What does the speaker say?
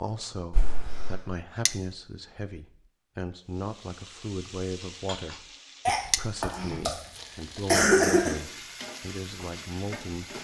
Also, that my happiness is heavy, and not like a fluid wave of water. It presseth me, and bloweth over me, and is like molten